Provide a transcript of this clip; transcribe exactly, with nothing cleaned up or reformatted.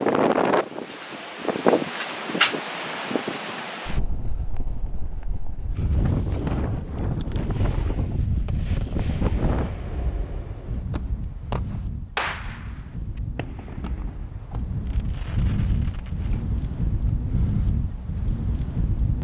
(no speech)